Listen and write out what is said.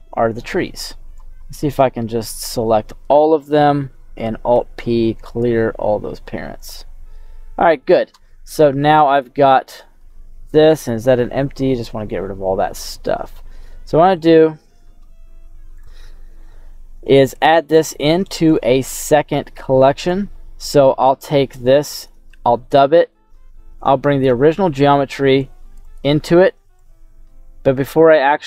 are the trees. Let's see if I can just select all of them and Alt-P, clear all those parents. Alright, good. So now I've got this, and is that an empty? Just want to get rid of all that stuff. So what I want to do is add this into a second collection. So I'll take this, I'll dub it, I'll bring the original geometry into it, but before I actually